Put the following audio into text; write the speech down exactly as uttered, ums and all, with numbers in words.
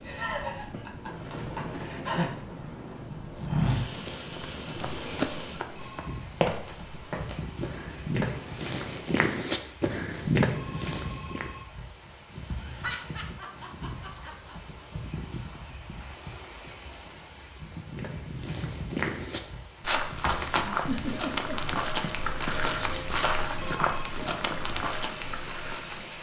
(no speech)